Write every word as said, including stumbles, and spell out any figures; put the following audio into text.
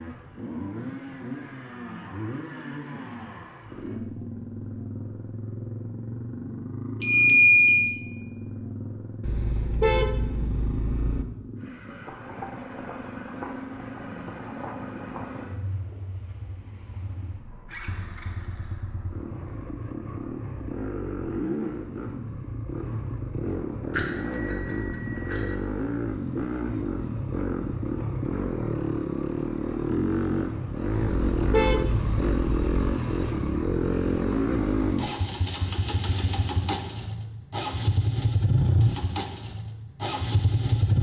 (no speech)